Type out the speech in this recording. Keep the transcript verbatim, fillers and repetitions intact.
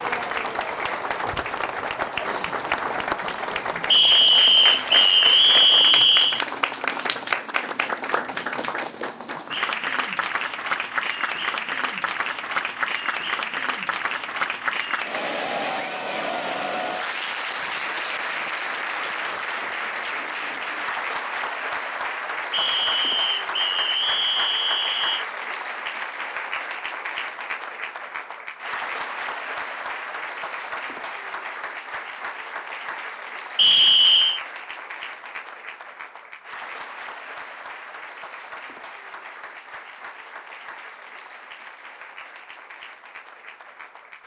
(no speech)